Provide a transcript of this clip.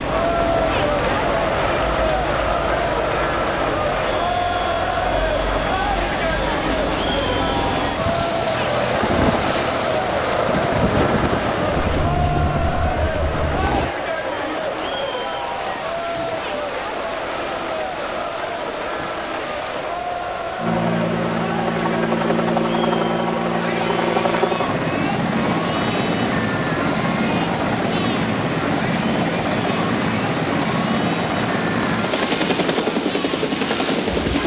(no speech)